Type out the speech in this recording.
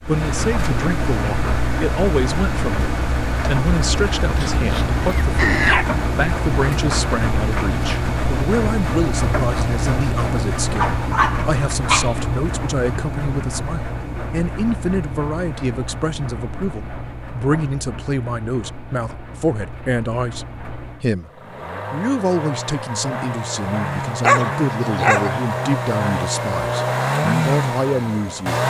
When he essayed to drink the water, it always went from him, and when he stretched out his hand to pluck the food, back the branches sprang out of reach. Well, I'm really surprised he has the opposite skill. I have some soft notes which I accompany with a smile, an infinite variety of expressions of approval, bringing into play my nose, mouth, forehead, and eyes. Him. You've always taken some interest in me because I'm a good little devil whom deep down you despise. But I amuse you.